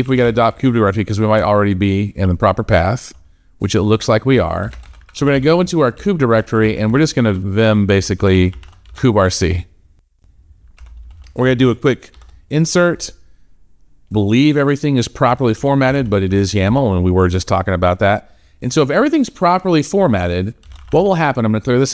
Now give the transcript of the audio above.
if we got to adopt kubeflow because we might already be in the proper path, which it looks like we are. So we're going to go into our kube directory and we're just going to vim basically kuberc. We're going to do a quick insert, believe everything is properly formatted, but it is YAML and we were just talking about that. And so if everything's properly formatted, what will happen, I'm going to clear this